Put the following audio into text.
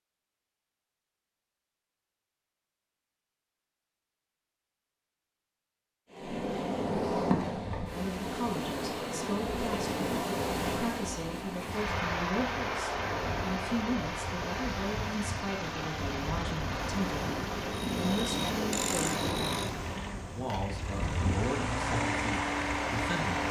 Walls are